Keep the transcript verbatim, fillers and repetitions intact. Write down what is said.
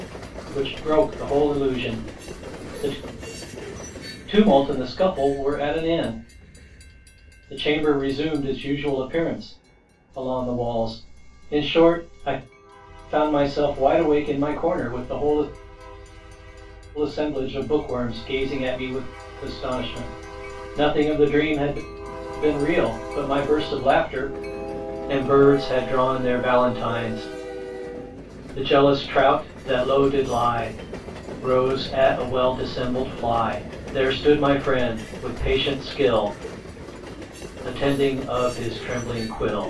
which broke the whole illusion. The tumult and the scuffle were at an end. The chamber resumed its usual appearance along the walls. In short, I found myself wide awake in my corner with the whole assemblage of bookworms gazing at me with astonishment. Nothing of the dream had been real, but my burst of laughter and birds had drawn their valentines. The jealous trout that low did lie rose at a well-dissembled fly. There stood my friend with patient skill, attending of his trembling quill.